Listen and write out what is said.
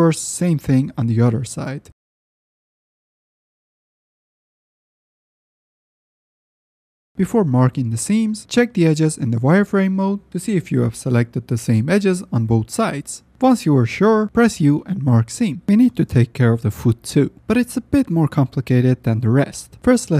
First, same thing on the other side. Before marking the seams, check the edges in the wireframe mode to see if you have selected the same edges on both sides. Once you are sure, press U and mark seam. We need to take care of the foot too, but it's a bit more complicated than the rest. First, let's